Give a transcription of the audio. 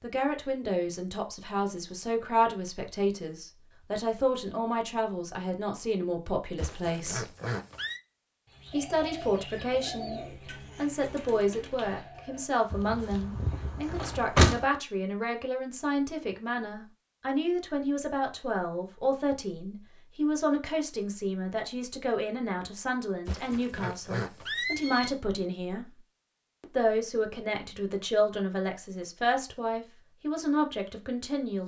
The garret windows and tops of houses were so crowded with spectators that I thought in all my travels I had not seen a more populous place. He studied fortification, and set the boys at work, himself among them, in constructing a battery in a regular and scientific manner. I knew that when he was about 12 or 13 he was on a coasting steamer that used to go in and out of Sunderland and Newcastle, and he might have put in here. Those who were connected with the children of Alexis's first wife, he was an object of continual